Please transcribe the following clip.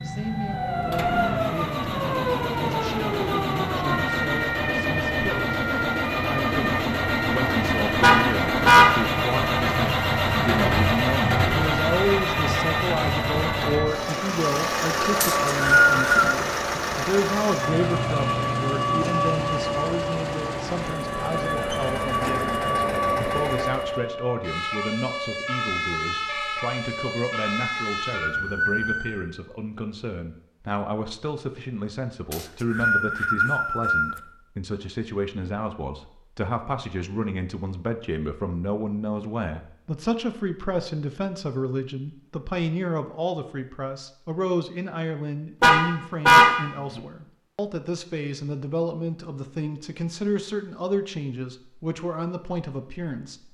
There's now a graver problem where even then this always needs a sometimes positive power of before this outstretched audience were the knots of evildoers trying to cover up their natural terrors with a brave appearance of unconcern. Now, I was still sufficiently sensible to remember that it is not pleasant, in such a situation as ours was, to have passengers running into one's bedchamber from no one knows where. But such a free press in defence of religion, the pioneer of all the free press, arose in Ireland and in France and elsewhere. At this phase in the development of the thing to consider certain other changes which were on the point of appearance,